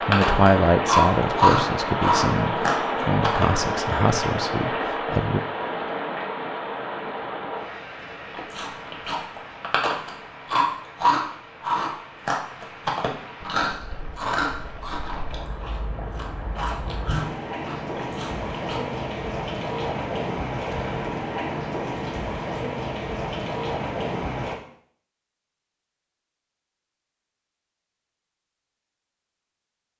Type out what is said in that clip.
In the twilight, sobbing persons could be seen, former Cossacks and hussars who had